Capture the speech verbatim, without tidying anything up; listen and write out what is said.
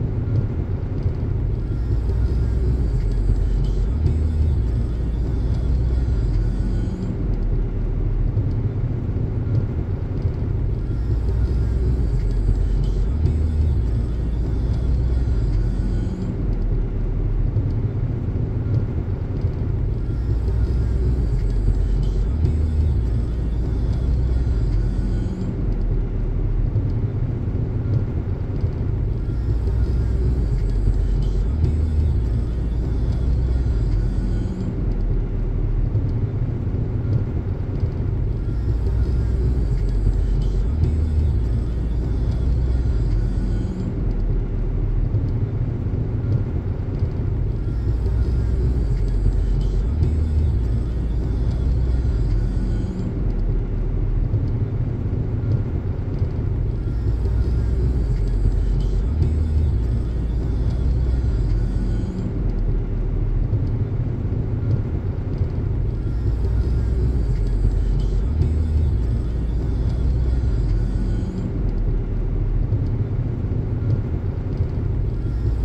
(no speech)